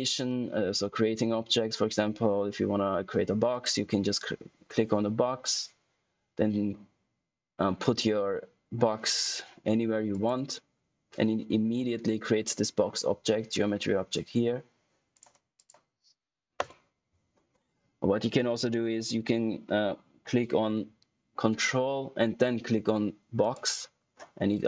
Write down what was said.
So creating objects, for example, if you want to create a box, you can just click on the box, then put your box anywhere you want, and it immediately creates this box object, geometry object here. What you can also do is you can click on Control and then click on box, and it